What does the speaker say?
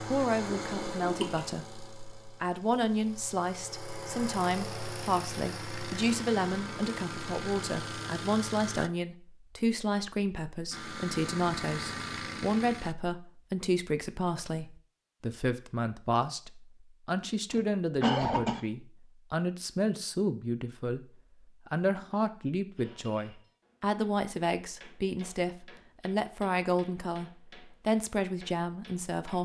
Pour over the cup melted butter. Add 1 onion sliced, some thyme, parsley, the juice of a lemon and a cup of hot water. Add 1 sliced onion, 2 sliced green peppers and 2 tomatoes, 1 red pepper and 2 sprigs of parsley. The 5th month passed, and she stood under the juniper tree, and it smelled so beautiful, and her heart leaped with joy. Add the whites of eggs, beaten stiff, and let fry a golden colour. Then spread with jam and serve hot.